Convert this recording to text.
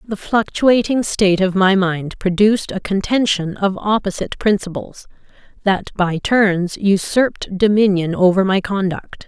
The fluctuating state of my mind produced a contention of opposite principles, that by turns usurped dominion over my conduct.